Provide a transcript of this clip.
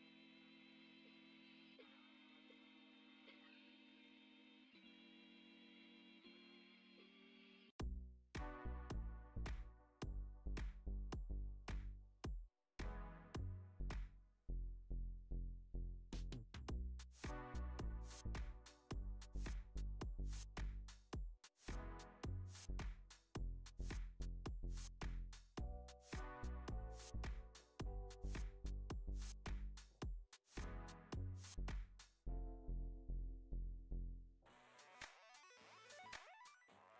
(no speech)